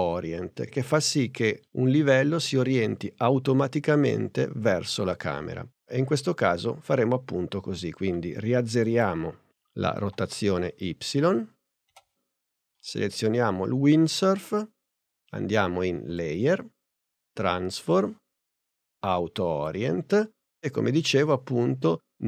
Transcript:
Orient, che fa sì che un livello si orienti automaticamente verso la camera. E in questo caso faremo appunto così, quindi riazzeriamo la rotazione Y, selezioniamo il windsurf, andiamo in Layer, Transform, Auto Orient e come dicevo appunto